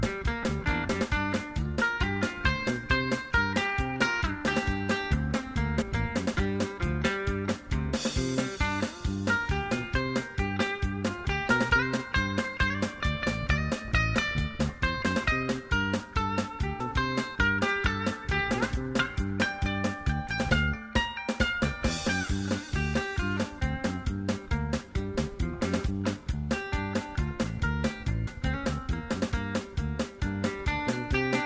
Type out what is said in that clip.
(no speech)